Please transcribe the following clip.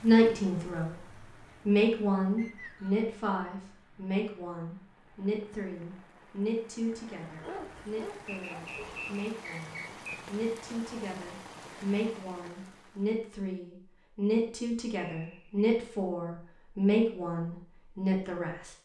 19th row. Make 1, knit 5, make 1, knit 3, knit 2 together, knit 4, make 1, knit 2 together, make 1, knit 3, knit 2 together, knit 4, make 1, knit the rest.